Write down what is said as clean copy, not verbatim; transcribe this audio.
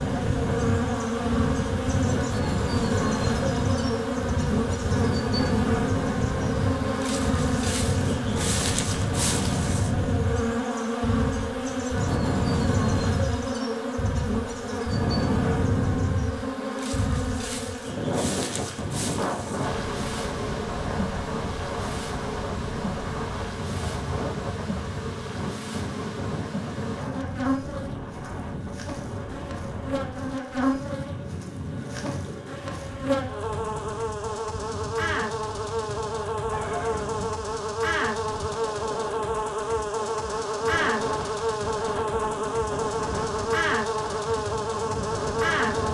(no speech)